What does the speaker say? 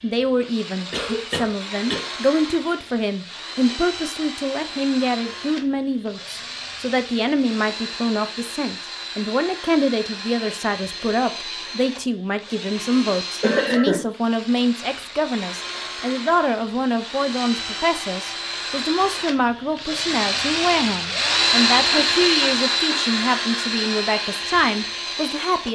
They were even, some of them, going to vote for him, and purposely to let him get a good many votes, so that the enemy might be thrown off the scent, and when a candidate of the other side was put up, they too might give him some votes. The niece of one of Maine's ex-governors, and the daughter of one of Boydon's professors, was the most remarkable personality in Wareham, and that her few years of teaching happened to be in Rebecca's time was the happiest